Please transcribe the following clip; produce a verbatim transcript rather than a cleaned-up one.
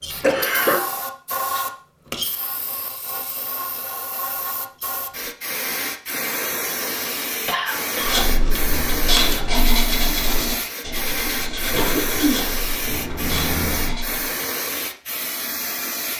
(no speech)